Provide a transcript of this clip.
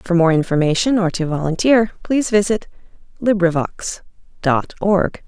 For more information or to volunteer, please visit LibriVox.org.